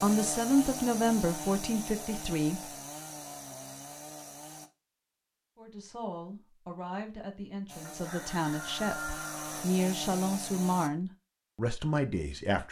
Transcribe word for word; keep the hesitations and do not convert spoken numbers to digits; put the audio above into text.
On the seventh of November fourteen fifty-three, Port de Sol arrived at the entrance of the town of Chepe, near Chalon-sur-Marne. Rest of my days after